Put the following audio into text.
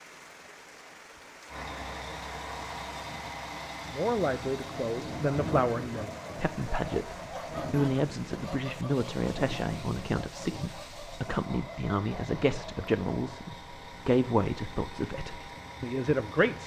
More likely to close than the flouring mill. Captain Paget, who in the absence of the British military attaché on account of sickness, accompanied the army as a guest of General Wilson, gave way to thoughts of etiquette. Is it of great